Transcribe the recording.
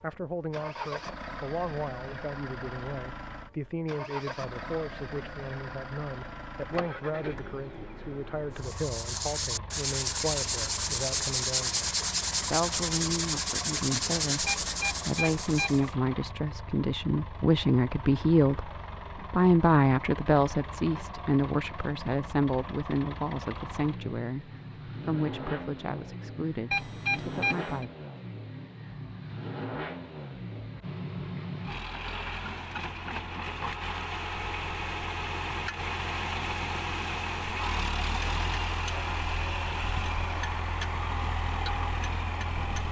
After holding on for a long while without either giving way, the Athenians, aided by their horse, of which the enemy had none, at length routed the Corinthians, who retired to the hill, and halting, remained quiet there, without coming down again. At length thinking of my distressed condition, wishing I could be healed. By and by, after the bells had ceased, and the worshippers had assembled within the walls of the sanctuary, from which privilege I was excluded, took up my Bible.